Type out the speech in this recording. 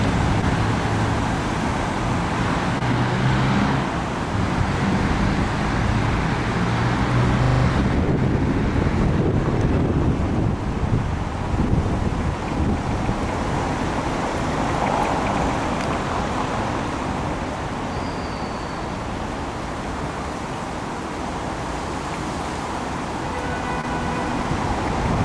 (no speech)